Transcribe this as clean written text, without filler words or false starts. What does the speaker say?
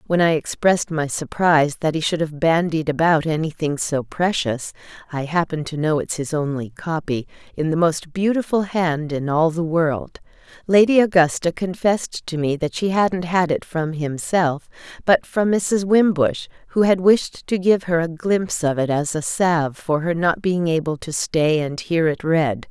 When I expressed my surprise that he should have bandied about anything so precious, I happen to know it's his only copy, in the most beautiful hand in all the world. Lady Augusta confessed to me that she hadn't had it from himself, but from Mrs. Wimbush, who had wished to give her a glimpse of it as a salve for her not being able to stay and hear it read.